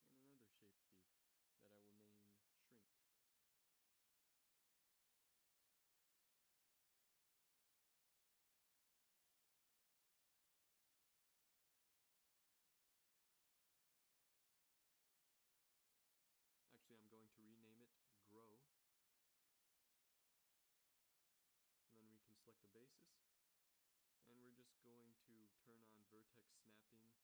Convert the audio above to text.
and another shape key that I will name Shrink. Actually, I'm going to rename it Grow. And then we can select the basis. And we're just going to turn on vertex snapping